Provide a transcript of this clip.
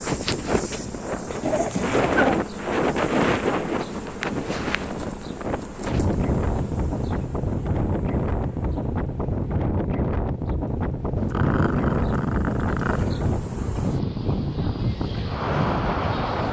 (no speech)